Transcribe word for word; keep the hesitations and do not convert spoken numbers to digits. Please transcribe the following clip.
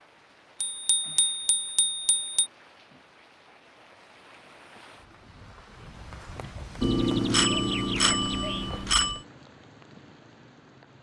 (no speech)